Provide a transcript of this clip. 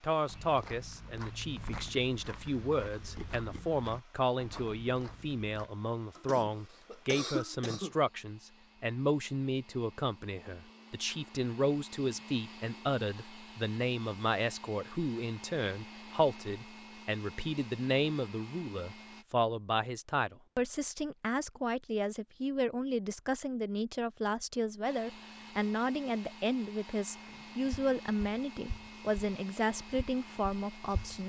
Tarkis and the chief exchanged a few words, and the former, calling to a young female among the throng, gave her some instructions, and motioned me to accompany her. The chieftain rose to his feet and uttered the name of my escort, who, in turn, halted and repeated the name of the ruler, followed by his title. Persisting as quietly as if he were only discussing the nature of last year's weather, and nodding at the end with his usual amenity, was an exasperating form of obstinacy.